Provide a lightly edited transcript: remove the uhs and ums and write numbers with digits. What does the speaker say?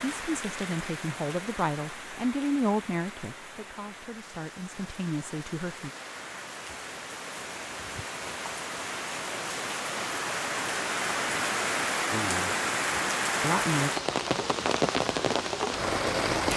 These consisted in taking hold of the bridle and giving the old mare a kick that caused her to start instantaneously to her feet. Rotten